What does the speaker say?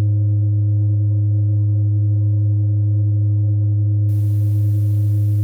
(no speech)